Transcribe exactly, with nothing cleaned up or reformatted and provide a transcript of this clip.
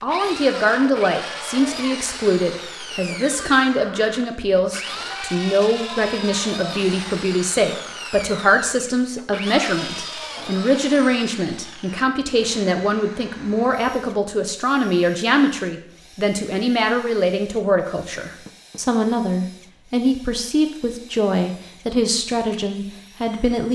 All idea of garden delight seems to be excluded, as this kind of judging appeals to no recognition of beauty for beauty's sake, but to hard systems of measurement and rigid arrangement and computation that one would think more applicable to astronomy or geometry than to any matter relating to horticulture. Some another, and he perceived with joy that his stratagem had been at least